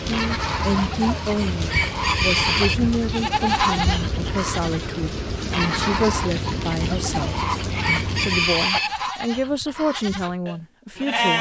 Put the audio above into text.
Antigone was a visionary companion of her solitude when she was left by herself, said the boy, and give us a fortune-telling one, a future one.